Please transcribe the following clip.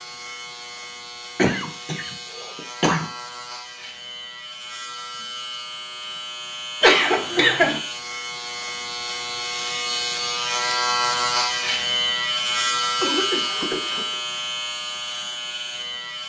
(no speech)